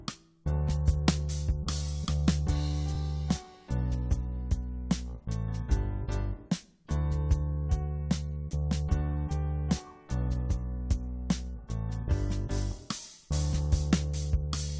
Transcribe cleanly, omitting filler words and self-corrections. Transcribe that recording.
(no speech)